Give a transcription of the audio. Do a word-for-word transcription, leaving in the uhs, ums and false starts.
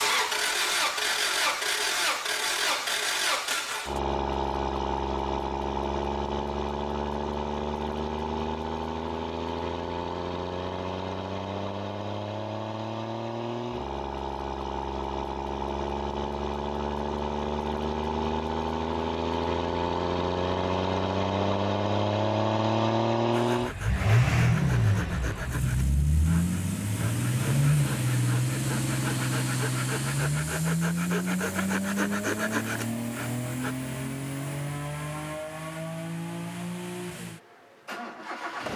(no speech)